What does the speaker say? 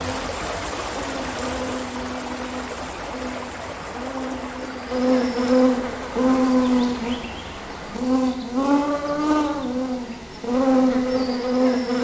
(no speech)